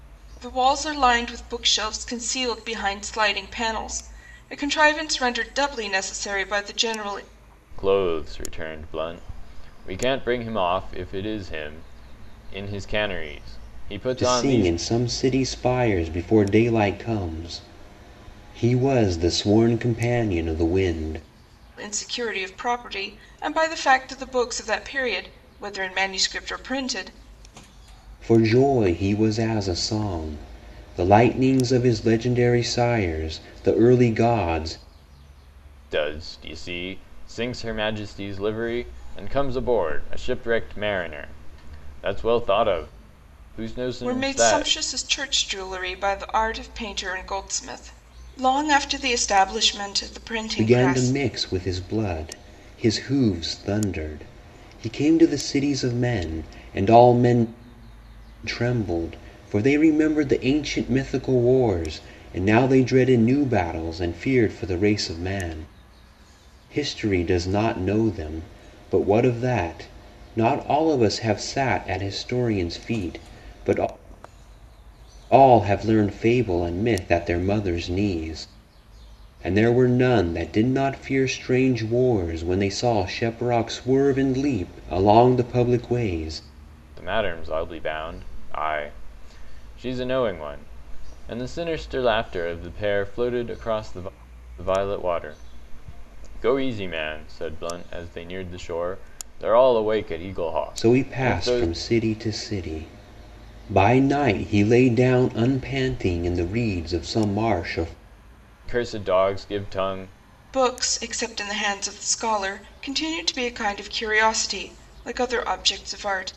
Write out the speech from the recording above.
The walls are lined with bookshelves concealed behind sliding panels, a contrivance rendered doubly necessary by the general "Clothes," returned Blunt. "We can't bring him off, if it is him, in his canaries. He puts on these... to sing in some city spires before daylight comes. He was the sworn companion of the wind." Insecurity of property, and by the fact that the books of that period, whether in manuscript or printed, "For joy he was as a song. The lightnings of his legendary sires, the early gods..." Does, d'ye see, sinks Her Majesty's livery, and comes aboard, a shipwrecked mariner. That's well thought of. Whose notion were made sumptuous as church jewellery by the art of painter and goldsmith. Long after the establishment of the printing began press, to mix with his blood, his hooves thundered. He came to the cities of men, and all men trembled, for they remembered the ancient mythical wars, and now they dreaded new battles and feared for the race of man. History does not know them, but what of that? Not all of us have sat at historians' feet, but all have learned fable and myth at their mothers' knees. And there were none that did not fear strange wars when they saw Sheprock swerve and leap along the public ways. The madam's, I'll be bound. Aye, she's a knowing one. And the sinister laughter of the pair floated across the violet water. "Go easy, man," said Blunt as they neared the shore. "They're all awake at Eaglehawk." So he passed from city to city. By night he lay down unpanting in the reeds of some marsh or... Cursed dogs give tongue. Books, except in the hands of the scholar, continued to be a kind of curiosity, like other objects of art.